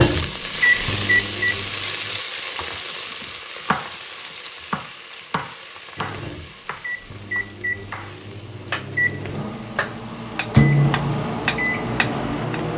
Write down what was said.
(no speech)